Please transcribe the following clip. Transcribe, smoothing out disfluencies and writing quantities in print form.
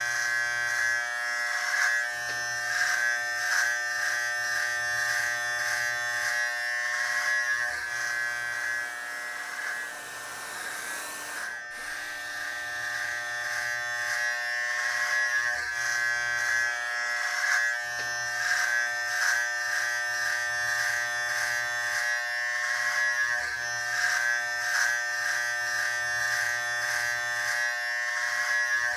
(no speech)